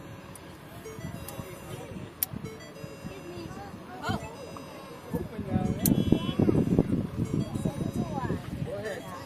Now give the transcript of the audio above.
(no speech)